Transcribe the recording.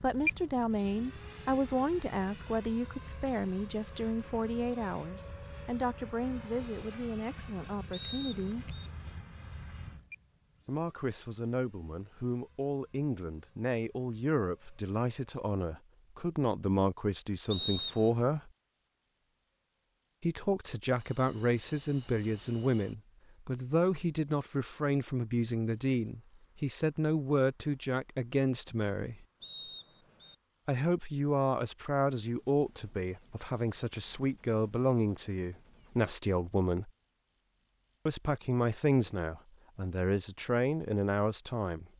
But Mr. Dalmain, I was wanting to ask whether you could spare me just during 48 hours, and Dr. Brain's visit would be an excellent opportunity. The Marquis was a nobleman whom all England, nay, all Europe, delighted to honour. Could not the Marquis do something for her? He talked to Jack about races and billiards and women, but though he did not refrain from abusing the Dean, he said no word to Jack against Mary. I hope you are as proud as you ought to be of having such a sweet girl belonging to you. Nasty old woman. I was packing my things now, and there is a train in an hour's time.